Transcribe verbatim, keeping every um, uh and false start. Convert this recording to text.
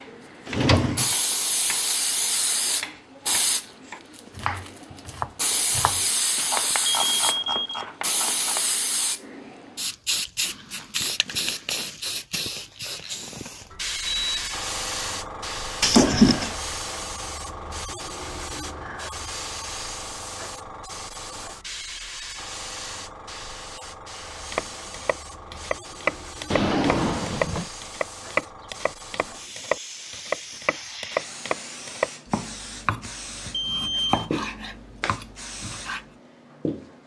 (no speech)